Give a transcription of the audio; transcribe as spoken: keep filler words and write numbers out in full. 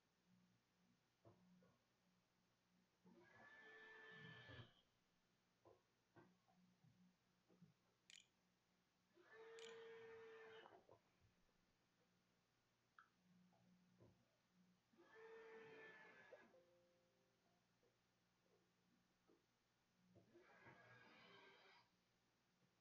(no speech)